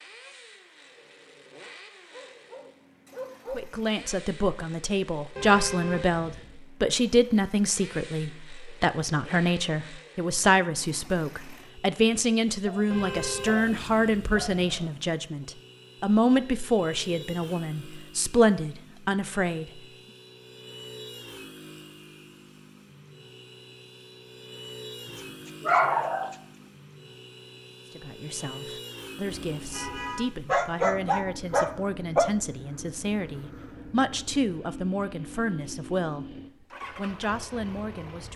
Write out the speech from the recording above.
Quick glance at the book on the table. Jocelyn rebelled, but she did nothing secretly. That was not her nature. It was Cyrus who spoke, advancing into the room like a stern, hard impersonation of judgment. A moment before, she had been a woman, splendid, unafraid. About yourself. There's gifts, deepened by her inheritance of Morgan intensity and sincerity, much, too, of the Morgan firmness of will. When Jocelyn Morgan was